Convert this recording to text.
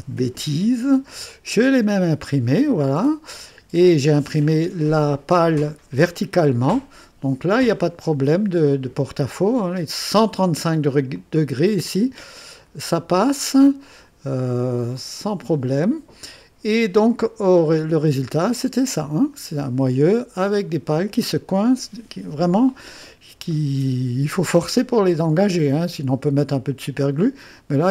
bêtise. Je l'ai même imprimé, voilà. Et j'ai imprimé la pale verticalement. Donc là, il n'y a pas de problème de porte-à-faux. Hein. 135 degrés ici, ça passe sans problème. Et donc, le résultat, c'était ça. Hein. C'est un moyeu avec des pales qui se coincent, il faut forcer pour les engager. Hein. Sinon, on peut mettre un peu de superglue. Mais là,